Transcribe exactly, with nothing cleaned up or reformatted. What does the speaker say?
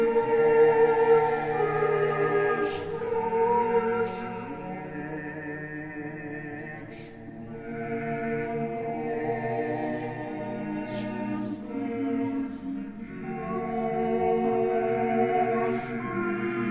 (no speech)